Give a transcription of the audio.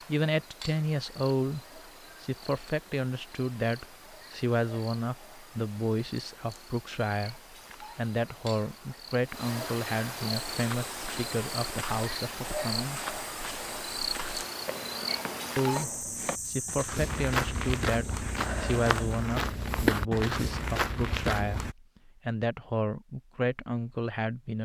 Even at 10 years old, she perfectly understood that she was one of the Boyces of Brookshire, and that her great-uncle had been a famous figure of the House of Commons. She perfectly understood that she was one of the Boyces of Brookshire, and that her great-uncle had been a